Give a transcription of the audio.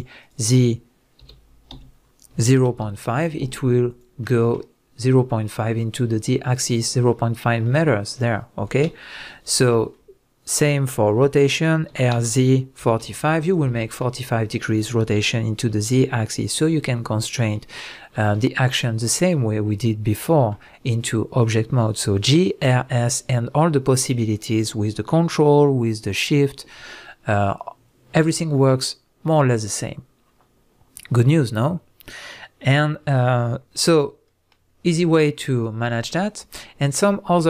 the 0.5, it will go 0.5 into the z-axis, 0.5 meters there, okay? So same for rotation, RZ 45, you will make 45 degrees rotation into the z-axis, so you can constrain the action the same way we did before into object mode. So G, R, S, and all the possibilities with the control, with the shift, everything works more or less the same. Good news, no? And so easy way to manage that. And some other